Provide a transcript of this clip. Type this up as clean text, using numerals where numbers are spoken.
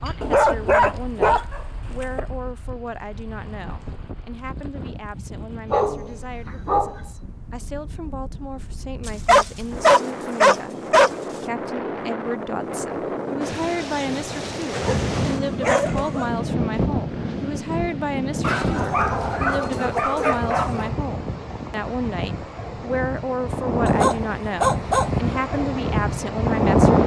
Oculus here went one night, where or for what I do not know, and happened to be absent when my master desired her presence. I sailed from Baltimore for St. Michael's in the schooner Flamingo, Captain Edward Dodson, who was hired by a Mr. Cooper, who lived about 12 miles from my home. That one night, where or for what I do not know, and happened to be absent when my master